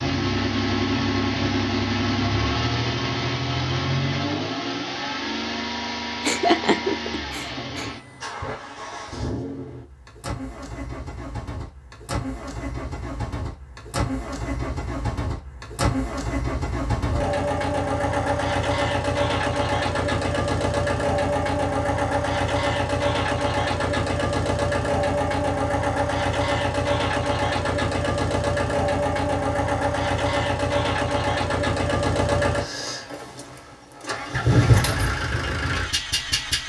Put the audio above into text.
(no speech)